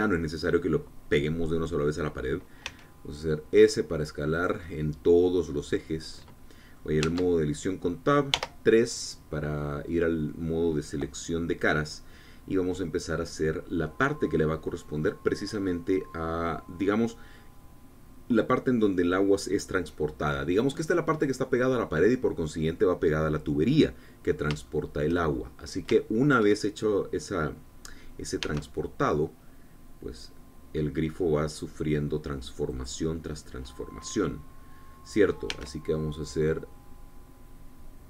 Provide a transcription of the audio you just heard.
no es necesario que lo peguemos de una sola vez a la pared. Vamos a hacer S para escalar en todos los ejes. Voy a ir al modo de edición con Tab, 3 para ir al modo de selección de caras. Y vamos a empezar a hacer la parte que le va a corresponder precisamente a, digamos, la parte en donde el agua es transportada. Digamos que esta es la parte que está pegada a la pared y por consiguiente va pegada a la tubería que transporta el agua. Así que una vez hecho ese transportado, pues el grifo va sufriendo transformación tras transformación, ¿cierto? Así que vamos a hacer